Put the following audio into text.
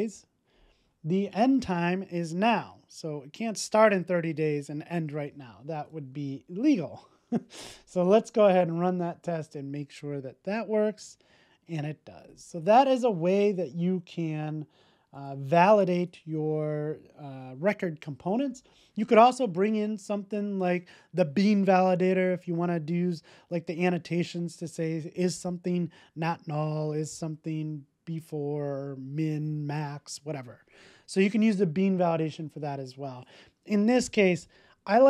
The end time is now. So it can't start in 30 days and end right now. That would be illegal. So let's go ahead and run that test and make sure that that works. And it does. So that is a way that you can validate your record components. You could also bring in something like the bean validator if you want to use like the annotations to say, is something not null, is something before, min, max, whatever. So you can use the bean validation for that as well. In this case, I like